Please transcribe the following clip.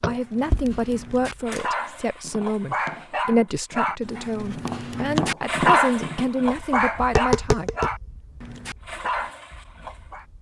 I have nothing but his word for it, said Sir Norman, in a distracted tone, and at present can do nothing but bide my time.